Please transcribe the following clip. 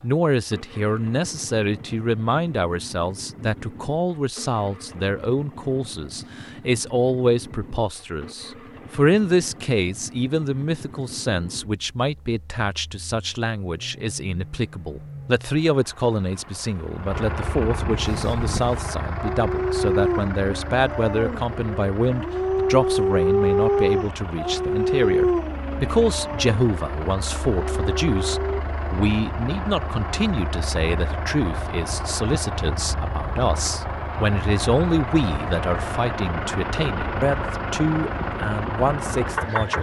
Nor is it here necessary to remind ourselves that to call results their own causes is always preposterous. For in this case, even the mythical sense which might be attached to such language is inapplicable. Let 3 of its colonnades be single, but let the 4th, which is on the south side, be double, so that when there is bad weather accompanied by wind, the drops of rain may not be able to reach the interior. Because Jehovah once fought for the Jews, we need not continue to say that the truth is solicitous about us, when it is only we that are fighting to attain it. Read 2 1/6 module.